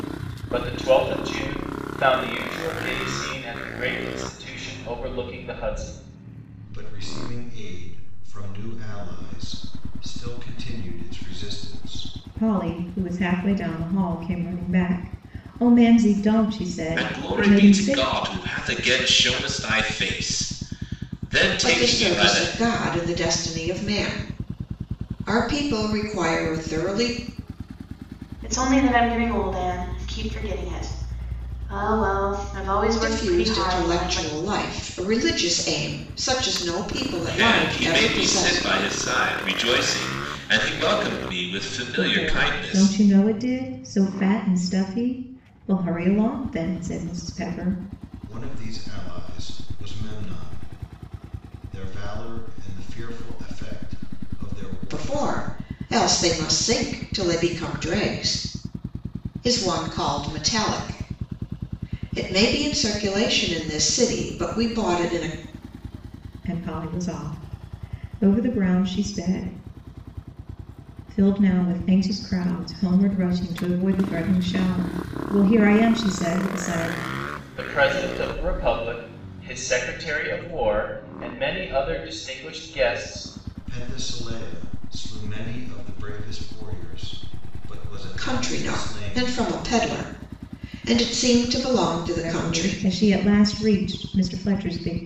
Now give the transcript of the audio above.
But the 12th of June found the usual gay scene at the great institution overlooking the Hudson. But receiving aid from new allies still continued its resistance. Polly, who was halfway down the hall, came running back. "Oh, Mamsie, don't," she said. "And glory be to God, who hath again shown us thy face. Then take the service of God and the destiny of man. Our people require a thoroughly..." "It's only that I'm getting old, Anne. I keep forgetting it. Oh, well, I've always worked pretty hard." Intellectual life, a religious aim, such as no people at large ever possessed. And he made me sit by his side, rejoicing, and he welcomed me with familiar kindness. "Don't you know it did? So fat and stuffy." "Well, hurry along, then," said Mrs. Pepper. One of these allies was Memnon. Their valor and the fearful effect of their perform, else they must sink till they become dregs, is one called metallic. It may be in circulation in this city, but we bought it in a... And Polly was off. Over the ground she sped, filled now with anxious crowds, homeward rushing to avoid the threatening shower. "Well, here I am," she said with a sigh. The President of the Republic, his Secretary of War, and many other distinguished guests. Penthesilea slew many of the bravest warriors, but was a country dog, and from a peddler, and it seemed to belong to the country. As she at last reached Mr. Fletcher's big